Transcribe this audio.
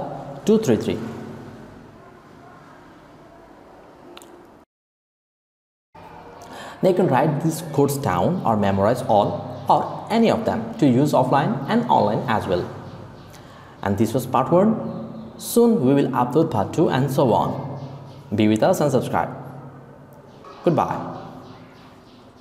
233. Now you can write these codes down or memorize all or any of them to use offline and online as well. And this was part 1. Soon we will upload part 2 and so on. Be with us and subscribe. Goodbye.